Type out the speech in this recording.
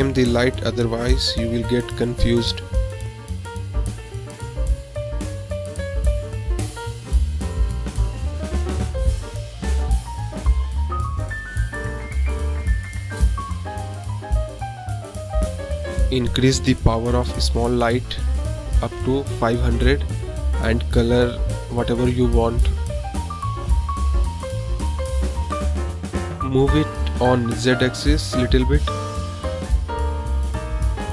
the light, otherwise you will get confused. Increase the power of small light up to 500 and color whatever you want. Move it on Z axis little bit.